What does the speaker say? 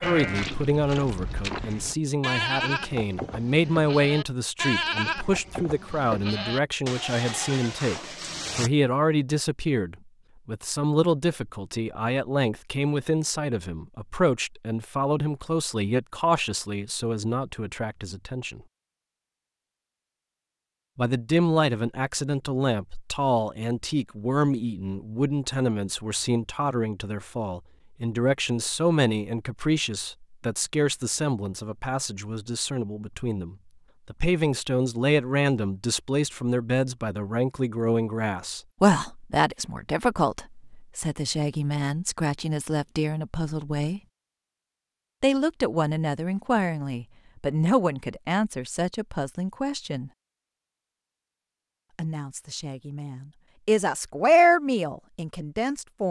Hurriedly putting on an overcoat and seizing my hat and cane, I made my way into the street and pushed through the crowd in the direction which I had seen him take, for he had already disappeared. With some little difficulty, I at length came within sight of him, approached, and followed him closely yet cautiously so as not to attract his attention. By the dim light of an accidental lamp, tall, antique, worm-eaten, wooden tenements were seen tottering to their fall, in directions so many and capricious that scarce the semblance of a passage was discernible between them. The paving stones lay at random, displaced from their beds by the rankly growing grass. "Well, that is more difficult," said the shaggy man, scratching his left ear in a puzzled way. They looked at one another inquiringly, but no one could answer such a puzzling question. Announced the shaggy man, "is a square meal in condensed form.